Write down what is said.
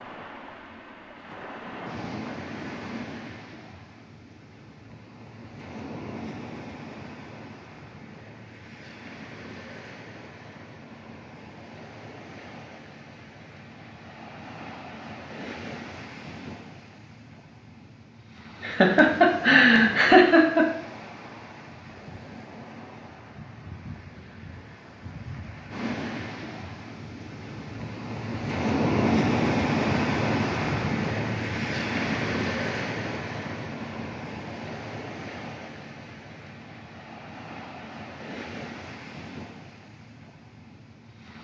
(no speech)